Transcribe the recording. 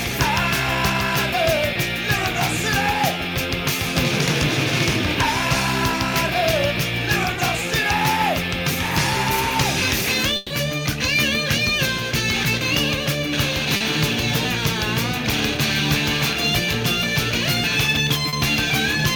(no speech)